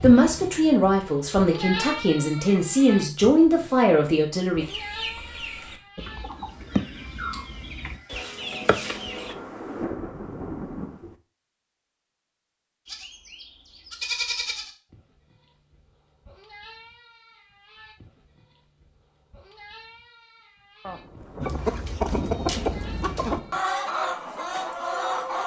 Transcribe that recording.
The musketry and rifles from the Kentuckians and Tennesseans joined the fire of the artillery.